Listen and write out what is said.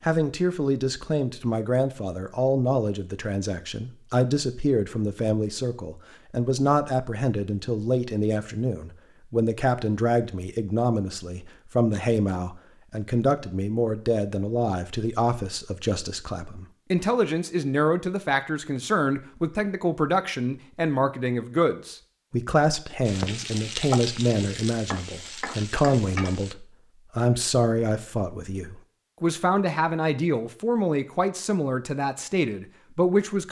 Having tearfully disclaimed to my grandfather all knowledge of the transaction, I disappeared from the family circle, and was not apprehended until late in the afternoon, when the captain dragged me ignominiously from the haymow and conducted me more dead than alive to the office of Justice Clapham. Intelligence is narrowed to the factors concerned with technical production and marketing of goods. We clasped hands in the tamest manner imaginable, and Conway mumbled, "I'm sorry I fought with you." Was found to have an ideal formally quite similar to that stated, but which was